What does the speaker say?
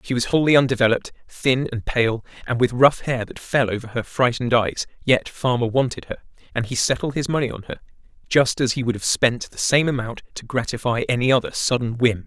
She was wholly undeveloped, thin and pale, and with rough hair that fell over her frightened eyes, yet Farmer wanted her, and he settled his money on her, just as he would have spent the same amount to gratify any other sudden whim.